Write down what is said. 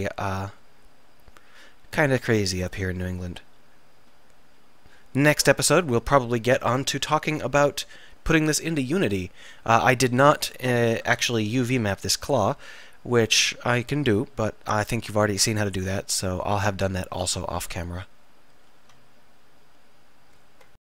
kind of crazy up here in New England. Next episode, we'll probably get on to talking about putting this into Unity. I did not actually UV map this claw, which I can do, but I think you've already seen how to do that, so I'll have done that also off camera.